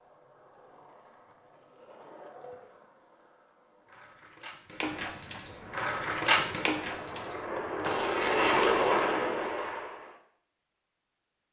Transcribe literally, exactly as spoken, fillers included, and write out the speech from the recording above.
(no speech)